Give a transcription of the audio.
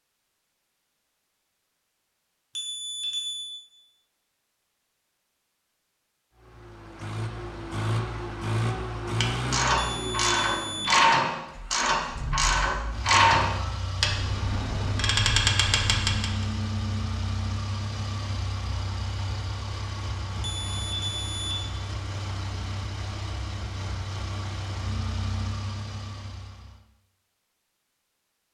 (no speech)